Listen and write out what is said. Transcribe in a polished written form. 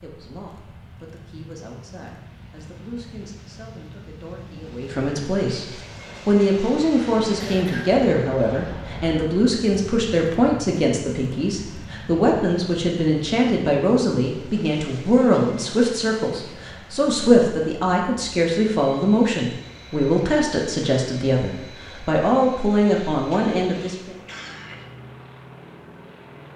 It was locked, but the key was outside, as the Blueskins seldom took a door key away from its place. When the opposing forces came together, however, and the Blueskins pushed their points against the Pinkies, the weapons which had been enchanted by Rosalie began to whirl in swift circles, so swift that the eye could scarcely follow the motion. "We will test it," suggested the other, "by all pulling upon one end of this